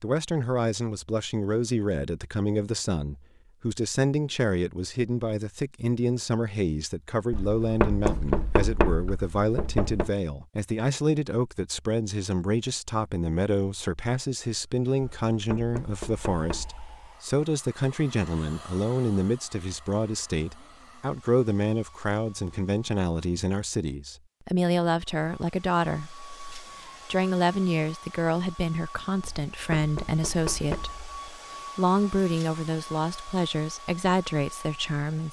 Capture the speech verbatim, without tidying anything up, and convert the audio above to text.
The western horizon was blushing rosy red at the coming of the sun, whose descending chariot was hidden by the thick Indian summer haze that covered lowland and mountain, as it were, with a violet-tinted veil. As the isolated oak that spreads his umbrageous top in the meadow surpasses his spindling congener of the forest, so does the country gentleman, alone in the midst of his broad estate, outgrow the man of crowds and conventionalities in our cities. Amelia loved her like a daughter. During eleven years, the girl had been her constant friend and associate. Long brooding over those lost pleasures exaggerates their charm and